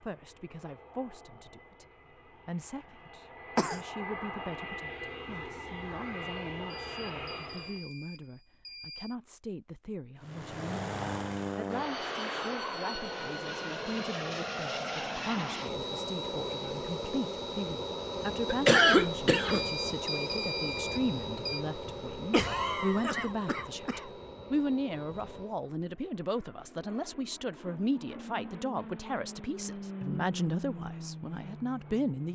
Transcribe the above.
First, because I've forced him to do it. And second, because she would be the better protected. But so long as I am not sure of the real murderer, I cannot state the theory on which I am. At last, in short, rapid phrases, he acquainted me with things which punished me with the state order in complete theory. After passing the dungeon, which is situated at the extreme end of the left wing, we went to the back of the chateau. We were near a rough wall, and it appeared to both of us that unless we stood for immediate fight, the dog would tear us to pieces. I imagined otherwise when I had not been in the